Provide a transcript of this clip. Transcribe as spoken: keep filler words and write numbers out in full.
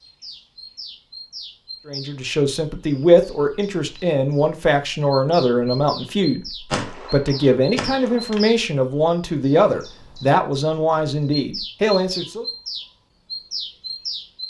Stranger to show sympathy with or interest in one faction or another in a mountain feud, but to give any kind of information of one to the other, that was unwise indeed. Hail answered so.